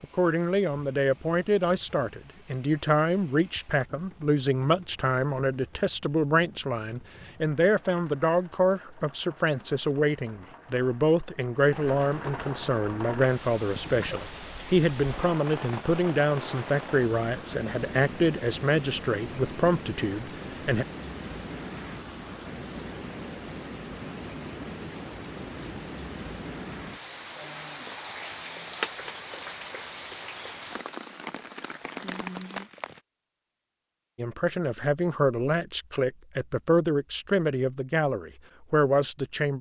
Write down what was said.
Accordingly, on the day appointed, I started. In due time reached Peckham, losing much time on a detestable branch line, and there found the dog-cart of Sir Francis awaiting me. They were both in great alarm and concern, my grandfather especially. He had been prominent in putting down some factory riots, and had acted as magistrate with promptitude, and the impression of having heard a latch click at the further extremity of the gallery, where was the chamber